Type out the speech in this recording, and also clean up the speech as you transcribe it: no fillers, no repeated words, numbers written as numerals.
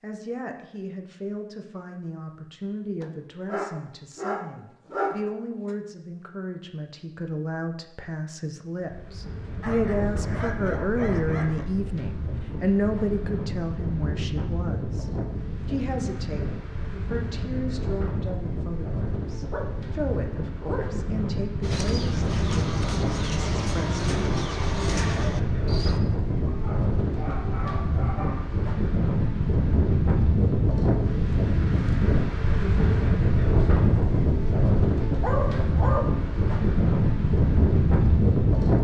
As yet, he had failed to find the opportunity of addressing to Sydney the only words of encouragement he could allow to pass his lips. He had asked for her earlier in the evening, and nobody could tell him where she was. He hesitated. Her tears dropped on the photographs. Show it, of course, and take the greatest of photos, Mrs. Preston.